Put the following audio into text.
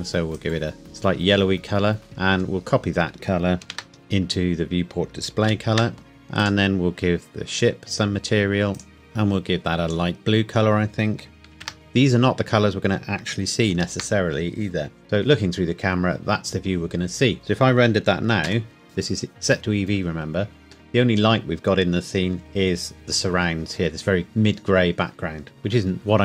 So we'll give it a slight yellowy color, and we'll copy that color into the viewport display color, and then we'll give the ship some material, and we'll give that a light blue color, I think. These are not the colors we're going to actually see necessarily either. So looking through the camera, that's the view we're going to see. So if I rendered that now, this is set to EV, remember. The only light we've got in the scene is the surrounds here, this very mid-grey background, which isn't what